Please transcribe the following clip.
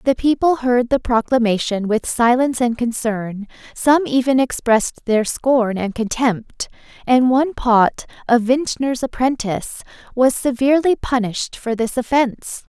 The people heard the proclamation with silence and concern. Some even expressed their scorn and contempt, and one pot, a vintner's apprentice, was severely punished for this offense.